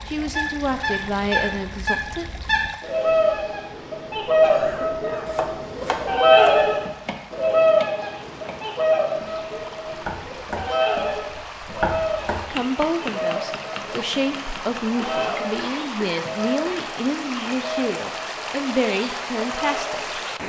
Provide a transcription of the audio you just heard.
She was interrupted by an exultant Humboldt, the shape of Newton being then nearly immaterial and very fantastic.